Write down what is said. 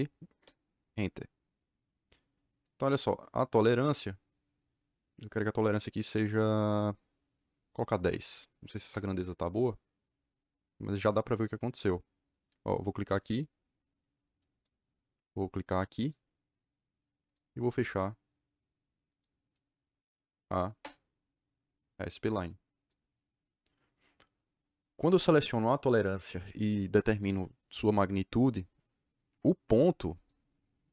Enter. Então, olha só, a tolerância, eu quero que a tolerância aqui seja, colocar 10. Não sei se essa grandeza tá boa, mas já dá pra ver o que aconteceu. Ó, eu vou clicar aqui, e vou fechar a spline. Quando eu seleciono a tolerância e determino sua magnitude, o ponto